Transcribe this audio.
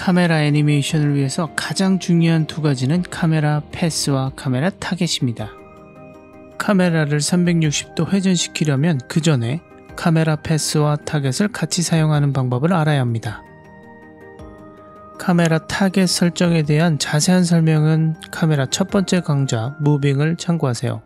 카메라 애니메이션을 위해서 가장 중요한 두 가지는 카메라 패스와 카메라 타겟입니다. 카메라를 360도 회전시키려면 그 전에 카메라 패스와 타겟을 같이 사용하는 방법을 알아야 합니다. 카메라 타겟 설정에 대한 자세한 설명은 카메라 첫 번째 강좌 무빙을 참고하세요.